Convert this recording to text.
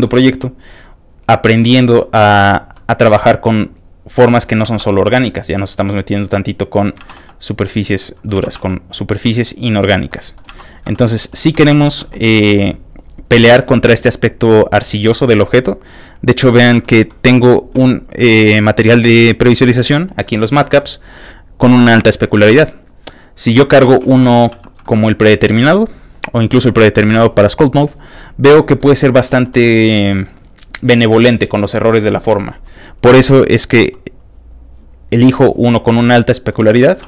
proyecto, aprendiendo a trabajar con formas que no son solo orgánicas. Ya nos estamos metiendo tantito con superficies duras, con superficies inorgánicas. Entonces, si queremos pelear contra este aspecto arcilloso del objeto, de hecho vean que tengo un material de previsualización aquí en los matcaps con una alta especularidad. Si yo cargo uno como el predeterminado, o incluso el predeterminado para Sculpt Mode, veo que puede ser bastante benevolente con los errores de la forma. Por eso es que elijo uno con una alta especularidad